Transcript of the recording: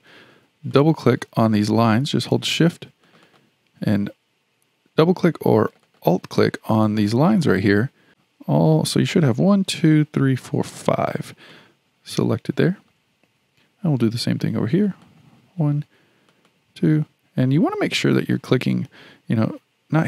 double click on these lines, just hold Shift and double click or alt click on these lines right here. So you should have 1, 2, 3, 4, 5 selected there. And we'll do the same thing over here. 1, 2, and you want to make sure that you're clicking, not